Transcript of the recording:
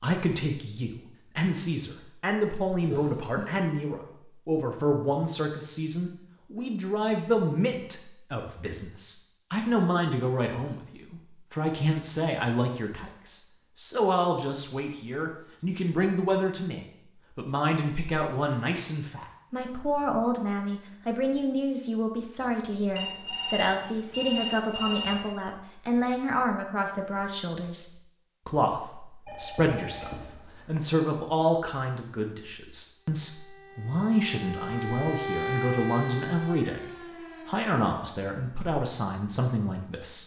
I could take you, and Caesar, and Napoleon Bonaparte, and Nero over for one circus season. We'd drive the mint out of business. I've no mind to go right home with you, for I can't say I like your tykes. So I'll just wait here, and you can bring the weather to me. But mind and pick out one nice and fat. My poor old mammy, I bring you news you will be sorry to hear, said Elsie, seating herself upon the ample lap and laying her arm across their broad shoulders. Cloth, spread your stuff, and serve up all kind of good dishes. Why shouldn't I dwell here and go to London every day? Hire an office there and put out a sign, something like this.